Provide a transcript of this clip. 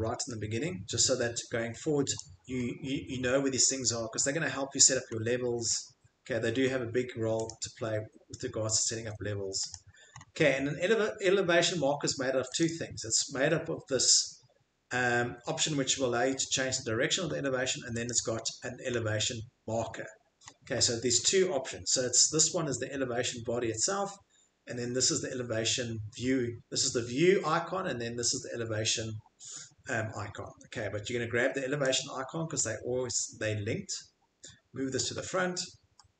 right in the beginning, just so that going forward you know where these things are, because they're going to help you set up your levels. Okay, they do have a big role to play with regards to setting up levels. Okay, and an elevation marker is made up of two things. It's made up of this option which will allow you to change the direction of the elevation, and then it's got an elevation marker. Okay, so there's two options. So this one is the elevation body itself, and then this is the elevation view. This is the view icon, and then this is the elevation icon. Okay, but you're going to grab the elevation icon because they're linked. Move this to the front.